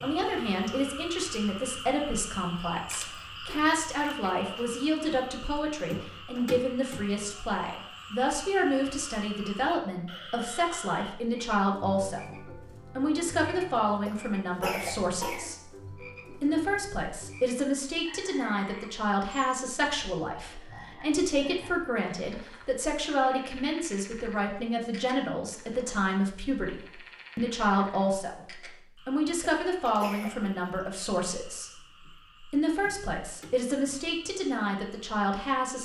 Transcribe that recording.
On the other hand, it is interesting that this Oedipus complex, cast out of life, was yielded up to poetry and given the freest play. Thus, we are moved to study the development of sex life in the child also, and we discover the following from a number of sources. In the first place, it is a mistake to deny that the child has a sexual life, and to take it for granted that sexuality commences with the ripening of the genitals at the time of puberty, in the child also, and we discover the following from a number of sources. In the first place, it is a mistake to deny that the child has a